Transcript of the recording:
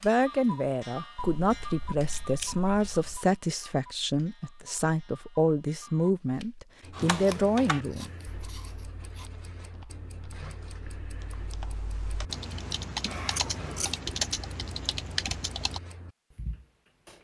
Berg and Vera could not repress their smiles of satisfaction at the sight of all this movement in their drawing room.